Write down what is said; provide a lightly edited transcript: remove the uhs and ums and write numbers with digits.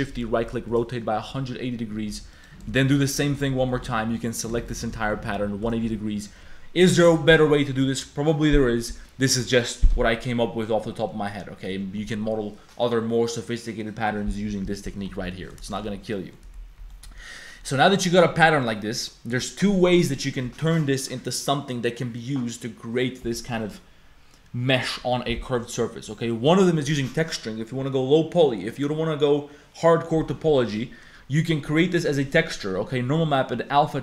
Shift-D, right-click, rotate by 180 degrees. Then do the same thing one more time. You can select this entire pattern 180 degrees. Is there a better way to do this? Probably there is. This is just what I came up with off the top of my head, okay? You can model other more sophisticated patterns using this technique right here. It's not gonna kill you. So now that you got a pattern like this, there's two ways that you can turn this into something that can be used to create this kind of mesh on a curved surface, okay? One of them is using texturing. If you wanna go low poly, if you don't wanna go hardcore topology, you can create this as a texture, okay? Normal map at alpha